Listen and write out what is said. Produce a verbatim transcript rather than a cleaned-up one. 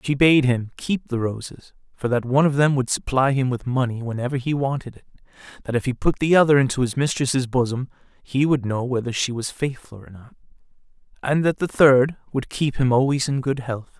She bade him keep the roses, for that one of them would supply him with money whenever he wanted it, that if he put the other into his mistress's bosom, he would know whether she was faithful or not, and that the third would keep him always in good health.